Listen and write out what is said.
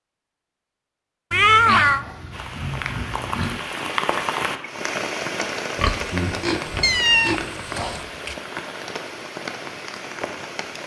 (no speech)